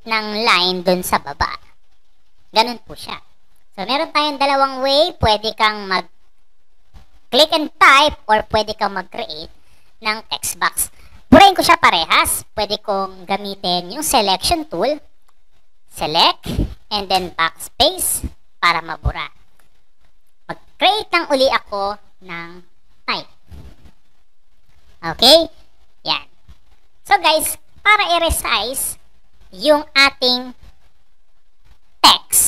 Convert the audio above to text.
ng line dun sa baba. Ganun po siya. So, meron tayong dalawang way. Pwede kang mag-click and type or pwede kang mag-create ng text box. Burahin ko siya parehas. Pwede kong gamitin yung selection tool. Select and then backspace para mabura. Mag-create lang uli ako ng type. Okay? Yan. So guys, para i-resize yung ating text,